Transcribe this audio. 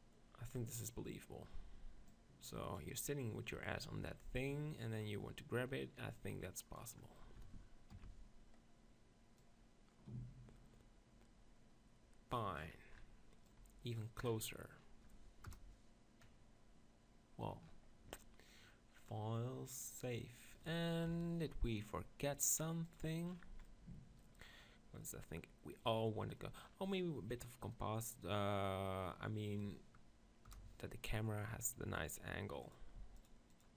I think this is believable. So you're sitting with your ass on that thing and then you want to grab it. I think that's possible. Fine. Even closer. Well, file safe. And did we forget something? What's I think we all want to go. Oh, maybe a bit of compass. I mean that the camera has the nice angle.